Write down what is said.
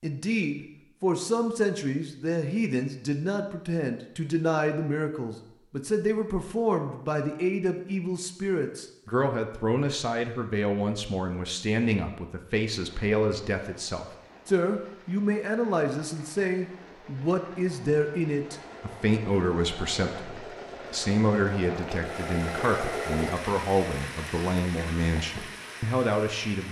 Indeed, for some centuries the heathens did not pretend to deny the miracles, but said they were performed by the aid of evil spirits. The girl had thrown aside her veil once more and was standing up with a face as pale as death itself. Sir, you may analyze this and say, what is there in it? A faint odor was perceptible. The same odor he had detected in the carpet in the upper hallway of the Langmore mansion. He held out a sheet of